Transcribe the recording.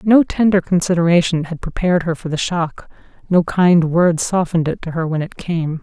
No tender consideration had prepared her for the shock. No kind word softened it to her when it came.